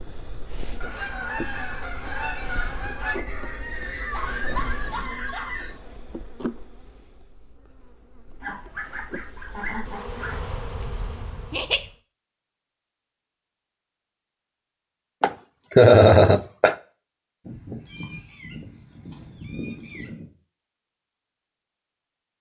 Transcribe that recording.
(no speech)